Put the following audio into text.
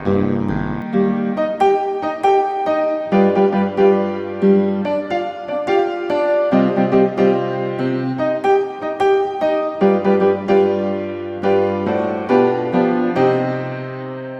(no speech)